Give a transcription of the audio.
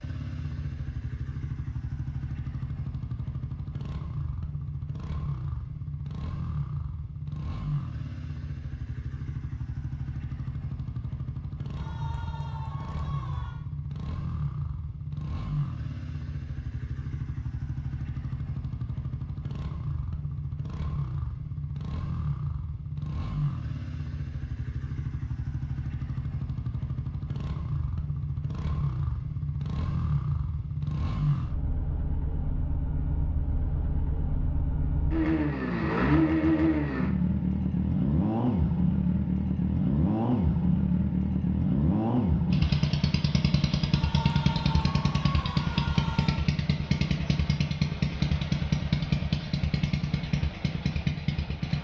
(no speech)